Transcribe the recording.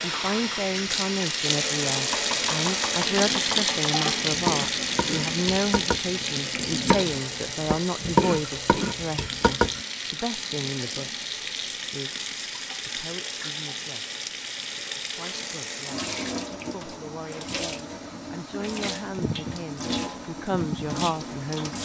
you find reincarnation everywhere, and, as we are discussing a matter of art, we have no hesitation in saying that they are not devoid of picturesqueness. The best thing in the book is The Poet's Business Dress, which is quite above the average. Of course, your warrior says, and join your hands with him who comes your hearth and home